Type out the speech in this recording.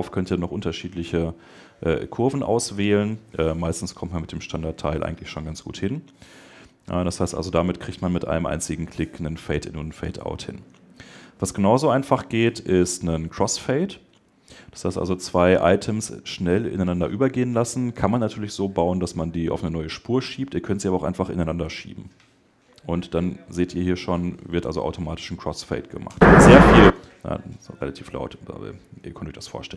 könnt ihr noch unterschiedliche Kurven auswählen. Meistens kommt man mit dem Standardteil eigentlich schon ganz gut hin. Das heißt also, damit kriegt man mit einem einzigen Klick einen Fade-In und einen Fade-Out hin. Was genauso einfach geht, ist ein Crossfade. Das heißt also, zwei Items schnell ineinander übergehen lassen. Kann man natürlich so bauen, dass man die auf eine neue Spur schiebt. Ihr könnt sie aber auch einfach ineinander schieben. Und dann seht ihr hier schon, wird also automatisch ein Crossfade gemacht. Sehr viel, relativ laut, aber ihr könnt euch das vorstellen.